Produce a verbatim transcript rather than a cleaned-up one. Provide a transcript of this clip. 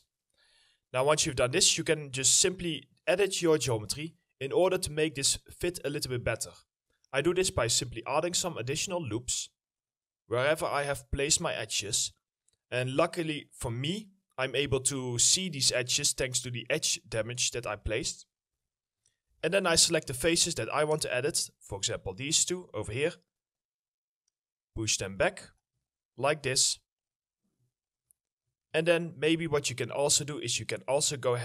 Now, once you've done this, you can just simply edit your geometry in order to make this fit a little bit better. I do this by simply adding some additional loops wherever I have placed my edges. And luckily for me, I'm able to see these edges thanks to the edge damage that I placed. And then I select the faces that I want to edit, for example these two over here. Push them back, like this. And then maybe what you can also do is you can also go ahead